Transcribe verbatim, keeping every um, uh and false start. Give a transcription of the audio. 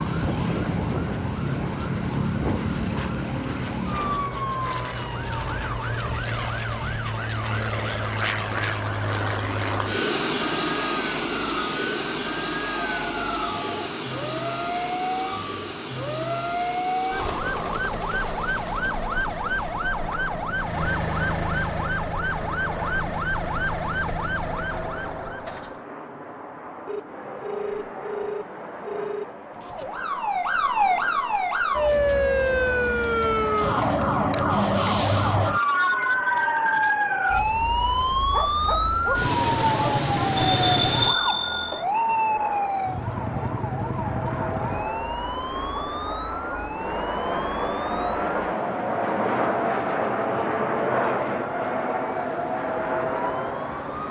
(no speech)